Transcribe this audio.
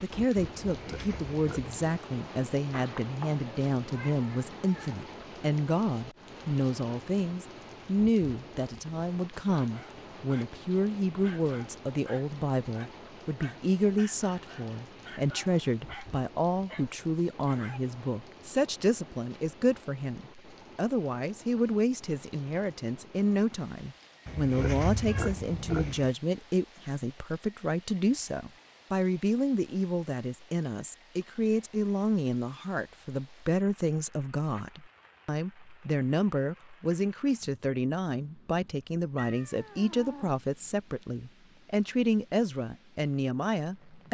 The care they took to keep the words exactly as they had been handed down to them was infinite, and God, who knows all things, knew that a time would come when the pure Hebrew words of the old Bible would be eagerly sought for and treasured by all who truly honor His book. Such discipline is good for him, otherwise he would waste his inheritance in no time. When the law takes us into judgment, it has a perfect right to do so. By revealing the evil that is in us, it creates a longing in the heart for the better things of God. Their number was increased to 39 by taking the writings of each of the prophets separately and treating Ezra and Nehemiah